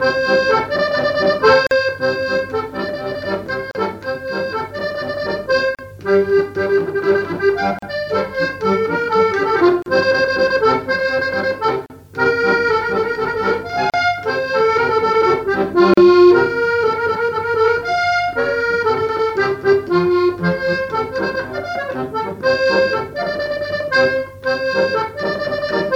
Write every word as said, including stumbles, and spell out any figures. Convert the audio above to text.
(no speech)